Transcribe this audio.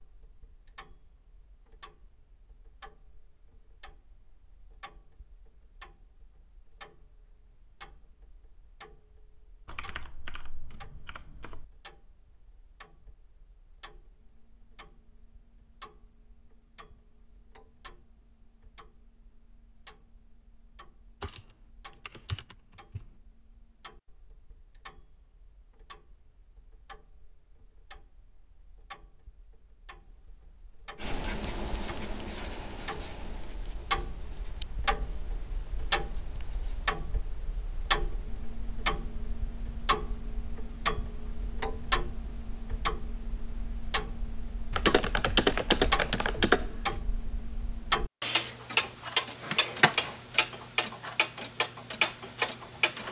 (no speech)